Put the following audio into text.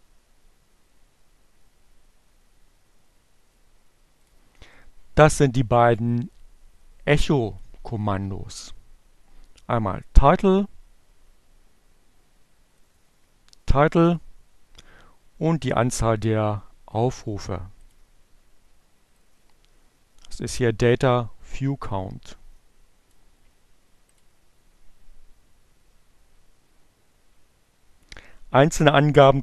Das sind die beiden Echo-Kommandos. Einmal Title und die Anzahl der Aufrufe. Das ist hier Data View Count. Einzelne Angaben